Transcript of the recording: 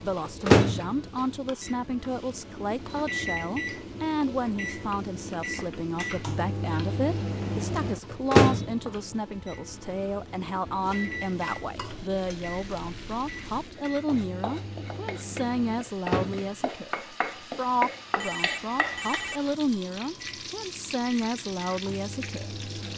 Belostomon jumped onto the snapping turtle's clay-colored shell, and when he found himself slipping off the back end of it, he stuck his claws into the snapping turtle's tail and held on in that way. The yellow-brown frog hopped a little nearer and sang as loudly as he could. Frog, brown frog hopped a little nearer and sang as loudly as he could.